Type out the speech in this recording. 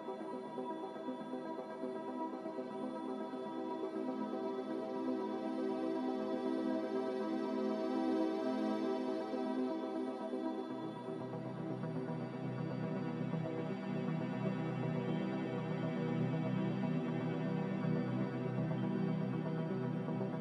(no speech)